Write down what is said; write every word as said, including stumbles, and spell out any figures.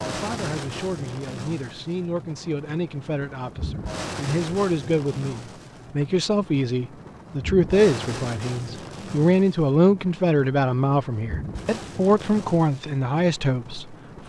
Father has assured me he has neither seen nor concealed any Confederate officer, and his word is good with me. Make yourself easy. The truth is, replied Haines, we ran into a lone Confederate about a mile from here, set forth from Corinth in the highest hopes,